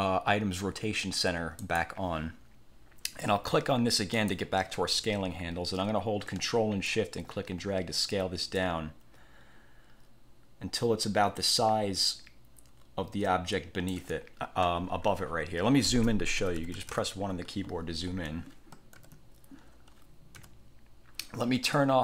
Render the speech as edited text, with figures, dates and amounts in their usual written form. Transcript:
items rotation center back on. And I'll click on this again to get back to our scaling handles, and I'm going to hold Control and Shift and click and drag to scale this down until it's about the size of the object beneath it, above it right here. Let me zoom in to show you. You can just press 1 on the keyboard to zoom in. Let me turn off